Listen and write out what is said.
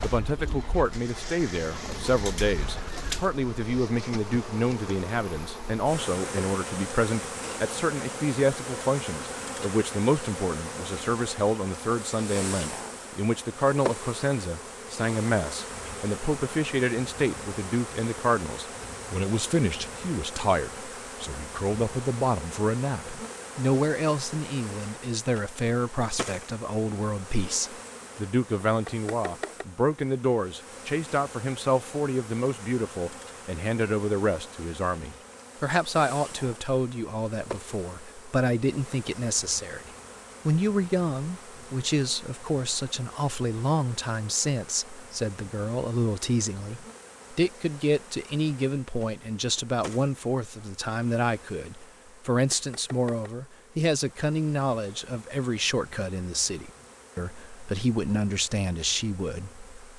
The pontifical court made a stay there of several days, partly with the view of making the Duke known to the inhabitants, and also in order to be present at certain ecclesiastical functions, of which the most important was a service held on the third Sunday in Lent, in which the Cardinal of Cosenza sang a Mass, and the Pope officiated in state with the Duke and the Cardinals. When it was finished, he was tired, so he curled up at the bottom for a nap. Nowhere else in England is there a fairer prospect of old-world peace. The Duke of Valentinois broke in the doors, chased out for himself 40 of the most beautiful, and handed over the rest to his army. Perhaps I ought to have told you all that before, but I didn't think it necessary. When you were young, which is, of course, such an awfully long time since, said the girl, a little teasingly, Dick could get to any given point in just about 1/4 of the time that I could. For instance, moreover, he has a cunning knowledge of every shortcut in the city, but he wouldn't understand as she would.